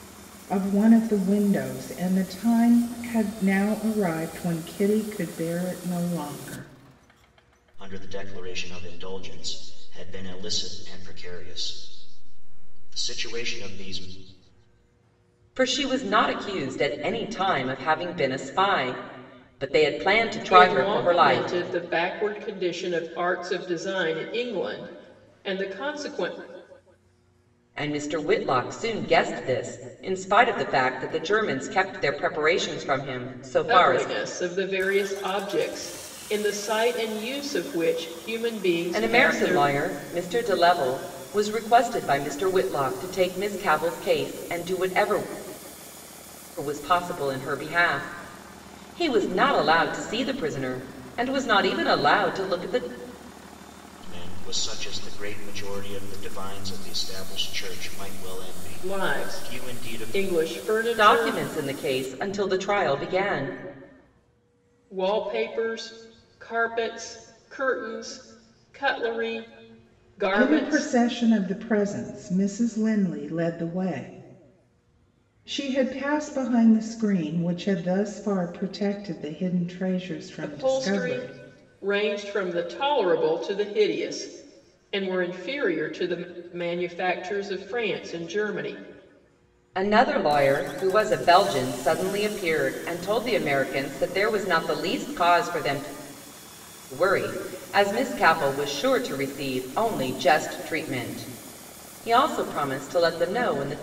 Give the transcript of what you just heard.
of one of the windows, and the time had now arrived when Kitty could bear it no longer. Under the declaration of indulgence had been illicit and precarious. The situation of these... For she was not accused at any time of having been a spy, but they had planned to try her for her life. The backward condition of arts of design in England, and the consequent... And Mr. Whitlock soon guessed this, in spite of the fact that the Germans kept their preparations from him so far as... of the various objects, in the sight and use of which human beings... An American lawyer, Mr. de Level, was requested by Mr. Whitlock to take Miss Cavell's case and do whatever was possible in her behalf. He was not allowed to see the prisoner, and was not even allowed to look at the... was such as the great majority of the divines of the established church might well envy. Lives, few indeed of English furniture, documents in the case until the trial began. Wallpapers, carpets, curtains, cutlery, garments. In the procession of the presents, Mrs. Linley led the way. She had passed behind the screen which had thus far protected the hidden treasures from discovery. Ranged from the tolerable to the hideous, and were inferior to the manufactures of France and Germany. Another lawyer, who was a Belgian, suddenly appeared and told the Americans that there was not the least cause for them to worry, as Miss Cavell was sure to receive only just treatment. He also promised to let them know when the